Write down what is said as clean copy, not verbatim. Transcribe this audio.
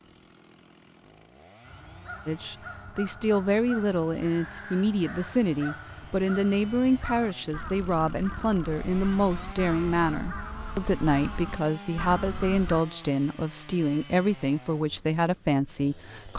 They steal very little in its immediate vicinity, but in the neighbouring parishes they rob and plunder in the most daring manner at night, because the habit they indulged in of stealing everything for which they had a fancy